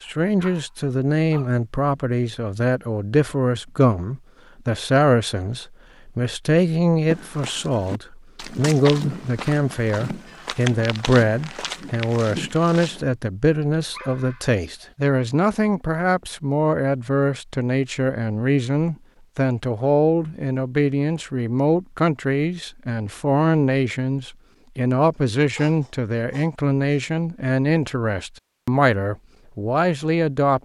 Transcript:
Strangers to the name and properties of that odoriferous gum, the Saracens, mistaking it for salt, mingled the camphor in their bread, and were astonished at the bitterness of the taste. There is nothing perhaps more adverse to nature and reason than to hold in obedience remote countries and foreign nations in opposition to their inclination and interest. Mitre wisely adopted